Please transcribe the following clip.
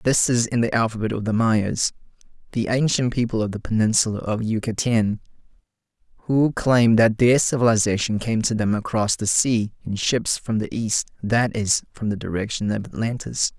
This is in the alphabet of the Mayas, the ancient people of the peninsula of Yucatan, who claim that their civilization came to them across the sea in ships from the east, that is, from the direction of Atlantis.